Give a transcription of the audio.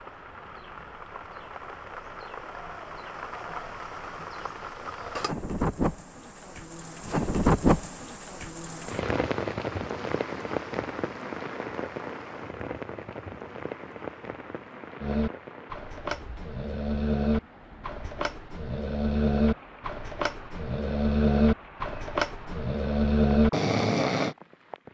(no speech)